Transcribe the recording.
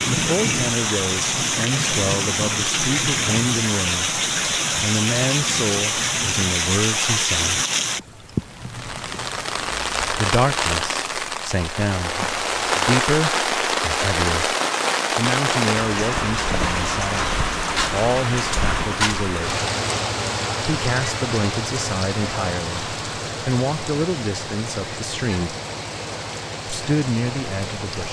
The full tenor rose and swelled above the squeak of wind and rain, and the man's soul was in the words he sang. The darkness sank down, deeper and heavier. The mountaineer woke instantly inside, all his faculties alert. He cast the blankets aside entirely, and walked a little distance up the stream, stood near the edge of the bushes,